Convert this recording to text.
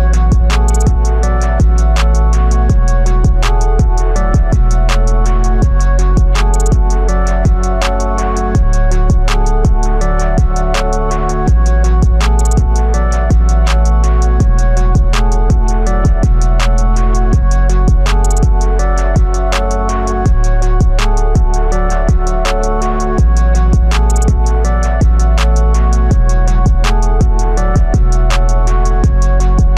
(no speech)